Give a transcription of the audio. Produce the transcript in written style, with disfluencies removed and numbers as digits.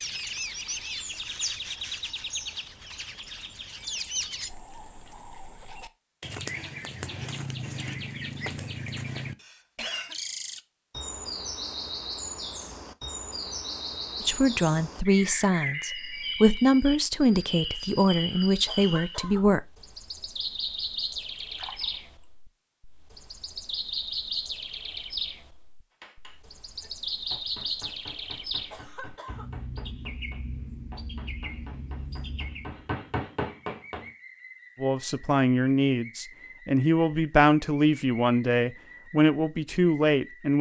Were drawn 3 signs, with numbers to indicate the order in which they were to be worked. Of supplying your needs, and he will be bound to leave you one day when it will be too late and